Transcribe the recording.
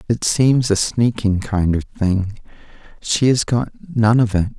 It seems a sneaking kind of thing. She has got none of it.